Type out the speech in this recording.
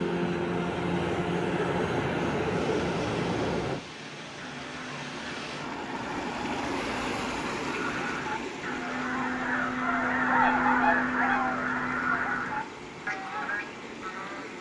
(no speech)